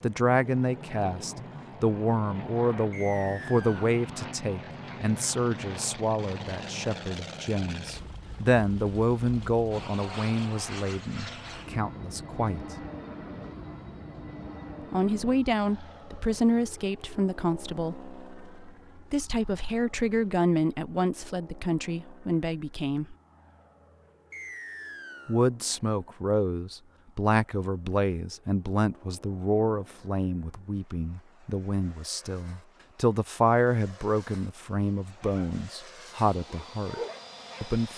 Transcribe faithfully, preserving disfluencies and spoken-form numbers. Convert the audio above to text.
The dragon they cast, the worm o'er the wall for the wave to take, and surges swallowed that shepherd of gems. Then the woven gold on a wain was laden, countless quite. On his way down, the prisoner escaped from the constable. This type of hair-trigger gunman at once fled the country when Begbie came. Wood smoke rose, black over blaze, and blent was the roar of flame with weeping. The wind was still, till the fire had broken the frame of bones, hot at the heart. Open